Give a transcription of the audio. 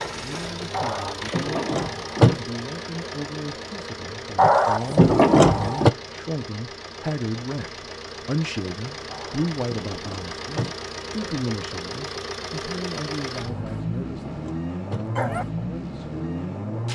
Shrunken, haggard red, unshaven, blue-white about eyes, drooping in his shoulders, his hair under his eyebrows nervously.